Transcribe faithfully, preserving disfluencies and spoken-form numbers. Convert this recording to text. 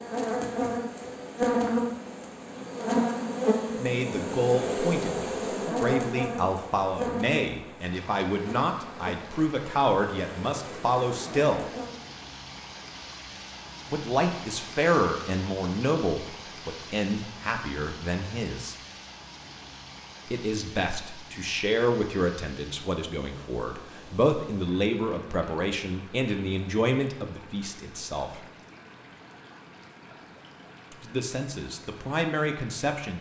Nay, the goal pointed me. Bravely I'll follow. Nay, and if I would not, I'd prove a coward, yet must follow still. What light is fairer and more noble? What end happier than his? It is best to share with your attendants what is going forward, both in the labor of preparation and in the enjoyment of the feast itself. To the senses, the primary conception